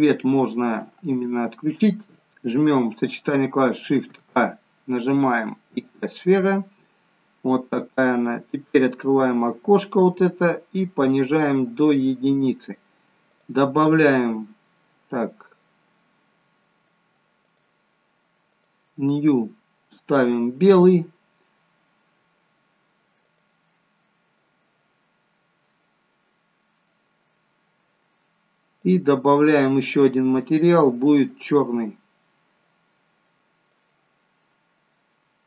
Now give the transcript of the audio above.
Цвет можно именно отключить. Жмем сочетание клавиш Shift-A, нажимаем и сфера. Вот такая она. Теперь открываем окошко вот это и понижаем до единицы. Добавляем так. New ставим белый. И добавляем еще один материал, будет черный.